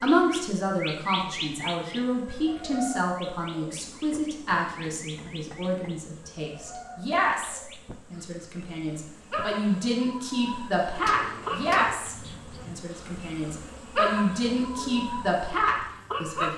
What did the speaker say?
Amongst his other accomplishments, our hero piqued himself upon the exquisite accuracy of his organs of taste. Yes, answered his companions. But you didn't keep the pack. Yes, answered his companions. But you didn't keep the pack, whispered